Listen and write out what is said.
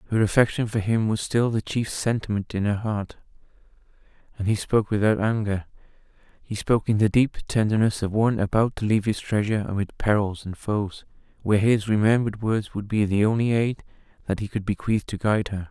Her affection for him was still the chief sentiment in her heart, and he spoke without anger. He spoke in the deep tenderness of one about to leave his treasure amid perils and foes, where his remembered words would be the only aid that he could bequeath to guide her.